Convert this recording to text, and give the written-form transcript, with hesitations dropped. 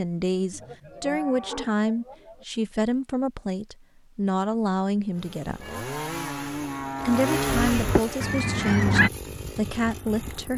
days, during which time she fed him from a plate, not allowing him to get up. And every time the poultice was changed, the cat licked her